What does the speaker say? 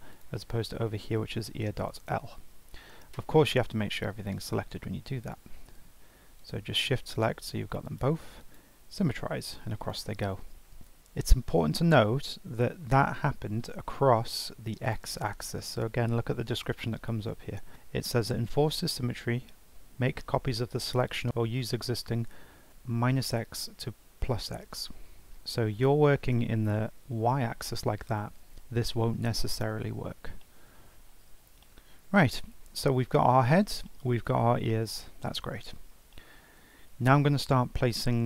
as opposed to over here, which is ear.l. Of course you have to make sure everything's selected when you do that. So just shift select so you've got them both, symmetrize, and across they go. It's important to note that that happened across the x-axis. So again, look at the description that comes up here. It says that enforce this symmetry, make copies of the selection or use existing -x to +x. So you're working in the y-axis like that. This won't necessarily work. Right, so we've got our heads, we've got our ears. That's great. Now I'm going to start placing